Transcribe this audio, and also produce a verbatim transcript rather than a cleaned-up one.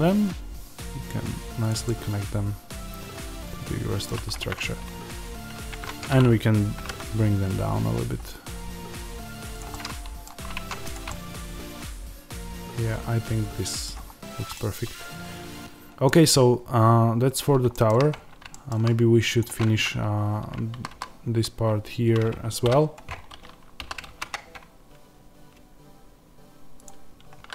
them, you can nicely connect them to the rest of the structure. And we can bring them down a little bit. Yeah, I think this looks perfect. Okay, so uh, that's for the tower. Uh, maybe we should finish uh, this part here as well.